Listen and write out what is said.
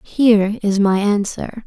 Here is my answer.